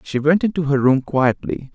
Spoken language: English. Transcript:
She went into her room quietly,